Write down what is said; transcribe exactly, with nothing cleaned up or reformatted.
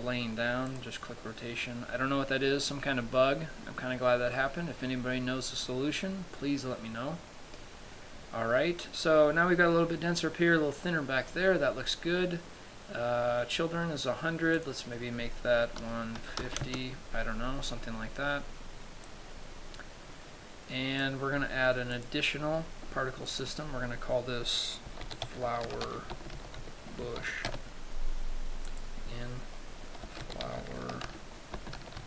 laying down, just click rotation. I don't know what that is, some kind of bug. I'm kind of glad that happened. If anybody knows the solution, please let me know. Alright, so now we've got a little bit denser up here, a little thinner back there. That looks good. Uh, children is one hundred. Let's maybe make that one fifty. I don't know, something like that. And we're going to add an additional particle system. We're going to call this flower bush. In flower